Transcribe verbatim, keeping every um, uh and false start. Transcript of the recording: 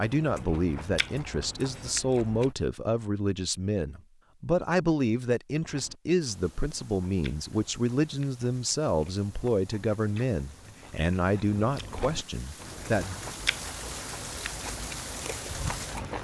I do not believe that interest is the sole motive of religious men, but I believe that interest is the principal means which religions themselves employ to govern men, and I do not question that